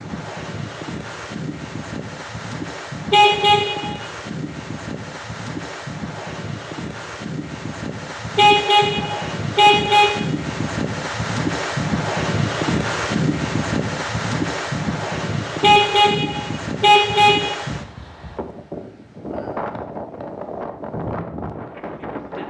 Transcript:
(no speech)